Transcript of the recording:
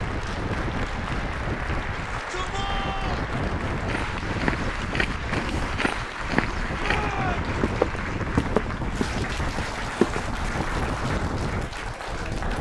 (no speech)